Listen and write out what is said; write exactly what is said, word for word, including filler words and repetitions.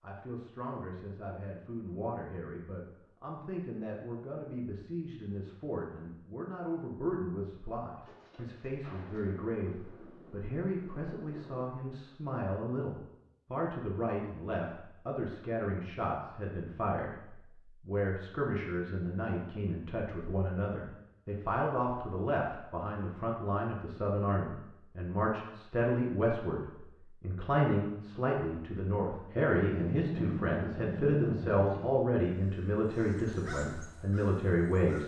I feel stronger since I've had food and water, Harry, but I'm thinking that we're going to be besieged in this fort, and we're not overburdened with supplies." His face was very grave, but Harry presently saw him smile a little. Far to the right and left, other scattering shots had been fired, where skirmishers in the night came in touch with one another. They filed off to the left, behind the front line of the Southern army, and marched steadily westward, inclining slightly to the north. Harry and his two friends had fitted themselves already into military discipline and military ways.